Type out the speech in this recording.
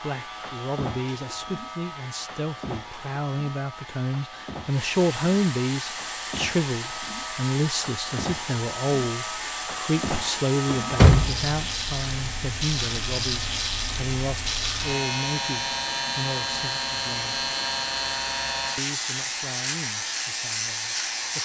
Black robber bees are swiftly and stealthily prowling about the combs, and the short home bees, shrivelled and listless as if they were old, creep slowly about without trying to hinder the robbers, having lost all motive and all sense of life. The bees do not fly in the sunrise.